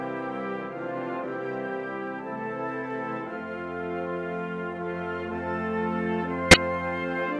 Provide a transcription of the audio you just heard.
(no speech)